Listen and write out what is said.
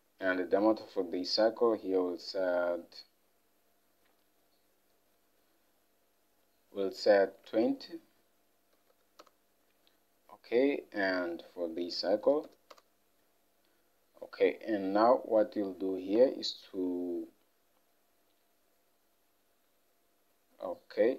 and the diameter for the circle here we'll set 20. Okay, and for the circle, okay, and now what you'll do here is to, okay,